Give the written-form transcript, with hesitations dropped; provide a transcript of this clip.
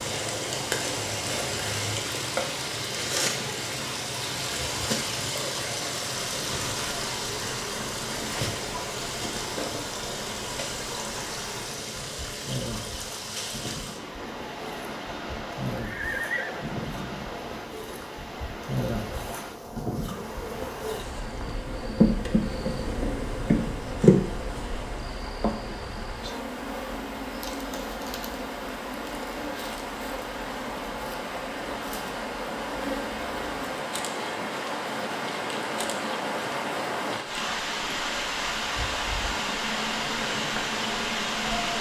(no speech)